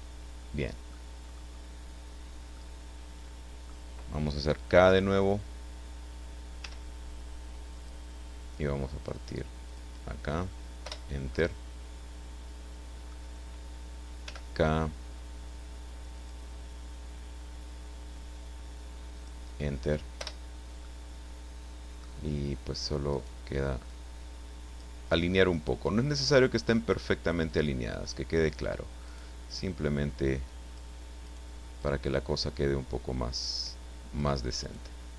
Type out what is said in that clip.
Bien. Vamos a hacer K de nuevo. Y vamos a partir acá. Enter. K. Enter. Y pues solo queda alinear un poco. No es necesario que estén perfectamente alineadas, que quede claro. Simplemente para que la cosa quede un poco más decente.